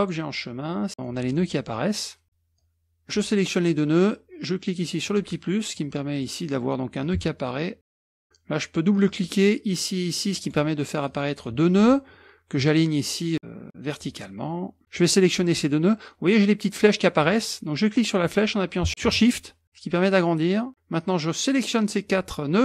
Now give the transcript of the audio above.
objet en chemin, on a les nœuds qui apparaissent. Je sélectionne les deux nœuds, je clique ici sur le petit plus, ce qui me permet ici d'avoir donc un nœud qui apparaît. Là je peux double-cliquer ici, ce qui me permet de faire apparaître deux nœuds, que j'aligne ici verticalement. Je vais sélectionner ces deux nœuds. Vous voyez, j'ai les petites flèches qui apparaissent, donc je clique sur la flèche en appuyant sur Shift, ce qui permet d'agrandir. Maintenant je sélectionne ces 4 nœuds,